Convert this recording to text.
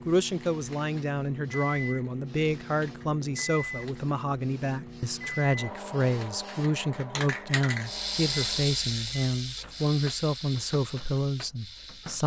Grushenka was lying down in her drawing room on the big, hard, clumsy sofa with a mahogany back. This tragic phrase, Grushenka broke down, hid her face in her hands, flung herself on the sofa pillows, and